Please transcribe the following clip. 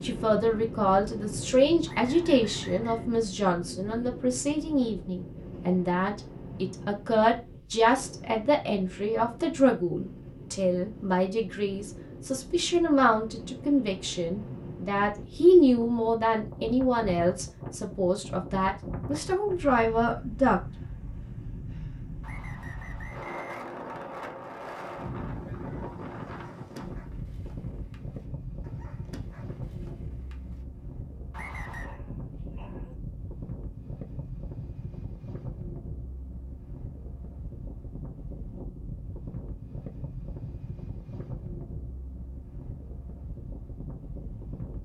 She further recalled the strange agitation of Miss Johnson on the preceding evening, and that it occurred just at the entry of the dragoon, till by degrees suspicion amounted to conviction that he knew more than anyone else supposed of that Mr. Hoopdriver ducked.